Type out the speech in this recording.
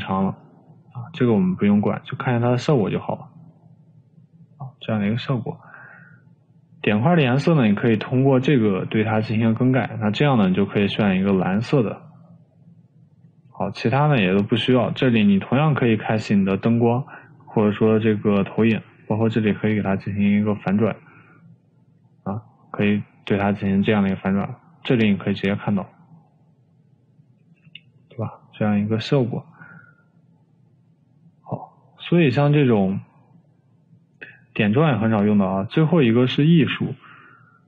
长了这个我们不用管，就看一下它的效果就好了这样的一个效果。点块的颜色呢，你可以通过这个对它进行更改，那这样呢你就可以选一个蓝色的。好，其他呢也都不需要。这里你同样可以开启你的灯光，或者说这个投影，包括这里可以给它进行一个反转可以对它进行这样的一个反转，这里你可以直接看到，对吧？这样一个效果。好，所以像这种点状也很少用到最后一个是艺术。